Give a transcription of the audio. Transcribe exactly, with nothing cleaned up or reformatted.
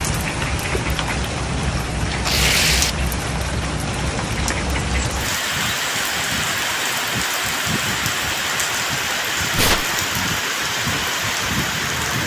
(no speech)